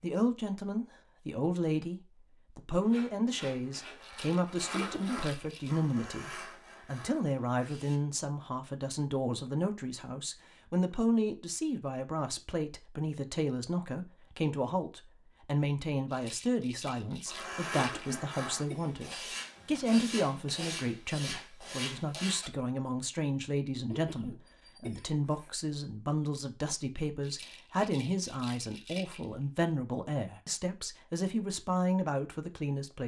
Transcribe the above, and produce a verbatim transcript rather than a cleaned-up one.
The old gentleman, the old lady, the pony and the chaise came up the street in perfect unanimity, until they arrived within some half a dozen doors of the notary's house, when the pony, deceived by a brass plate beneath a tailor's knocker, came to a halt, and maintained by a sturdy silence that that was the house they wanted. Kit entered the office in a great tremor, for he was not used to going among strange ladies and gentlemen, and the tin boxes and bundles of dusty papers had in his eyes an awful and venerable air, steps as if he were spying about for the cleanest place